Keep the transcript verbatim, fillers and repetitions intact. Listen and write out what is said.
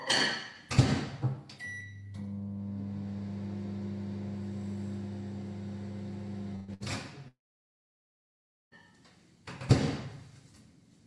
(no speech)